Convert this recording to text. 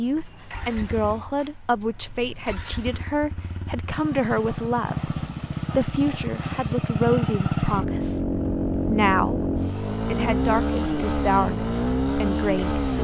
youth and girlhood of which fate had cheated her had come to her with love. The future had looked rosy with promise. Now it had darkened with darkness and grayness.